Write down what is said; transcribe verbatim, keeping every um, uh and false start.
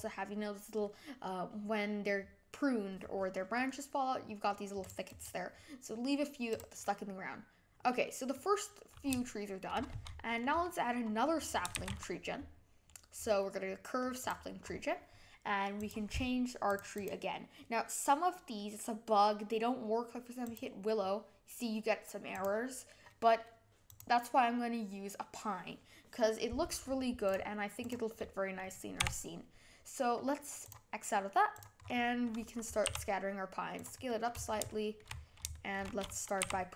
So having those little, uh, when they're pruned or their branches fall out, you've got these little thickets there. So leave a few stuck in the ground. Okay, so the first few trees are done. And now let's add another sapling tree gen. So we're going to curve sapling tree gen. And we can change our tree again. Now, some of these, it's a bug. They don't work. Like, for example, if you hit willow, see you get some errors. But that's why I'm going to use a pine, because it looks really good, and I think it'll fit very nicely in our scene. So let's X out of that, and we can start scattering our pines. Scale it up slightly, and let's start by